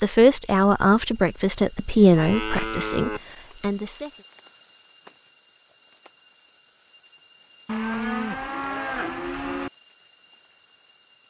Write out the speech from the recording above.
the first hour after breakfast at the piano practicing, and the second...